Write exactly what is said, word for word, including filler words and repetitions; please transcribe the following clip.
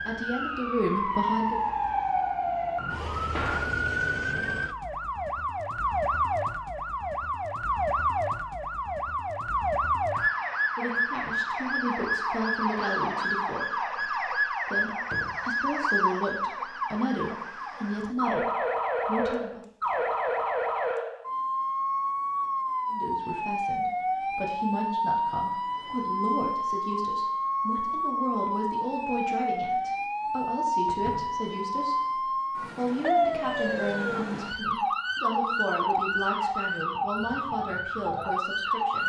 At the end of the room, behind the... With a crash, two heavy books fell from the gallery to the floor. Then, as Bolsover looked, another, and yet another, more terrible. Windows were fastened, but he might not come. Good Lord, said Eustace. What in the world was the old boy driving at? Oh, I'll see to it, said Eustace. While you and the captain were in on his penny, on the floor with the black spaniel, while my father appealed for a subscription.